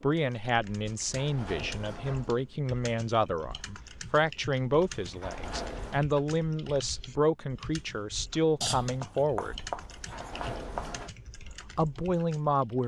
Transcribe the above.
Brian had an insane vision of him breaking the man's other arm, fracturing both his legs, and the limbless, broken creature still coming forward. A boiling mob